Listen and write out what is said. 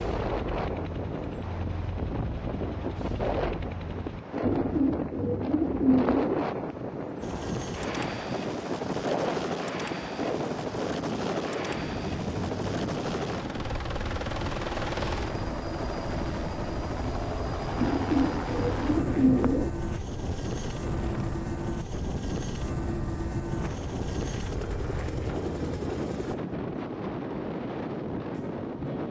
(no speech)